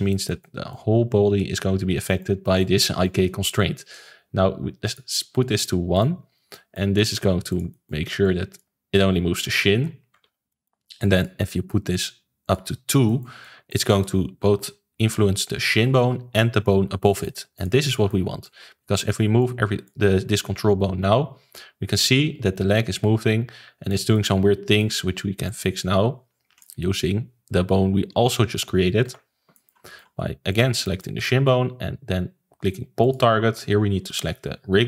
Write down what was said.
means that the whole body is going to be affected by this IK constraint. Now let's put this to 1, and this is going to make sure that it only moves the shin. And then if you put this up to 2, it's going to both influence the shin bone and the bone above it. And this is what we want, because if we move this control bone now, we can see that the leg is moving and it's doing some weird things, which we can fix now using the bone we also just created by again selecting the shin bone and then clicking Pull Target. Here we need to select the rig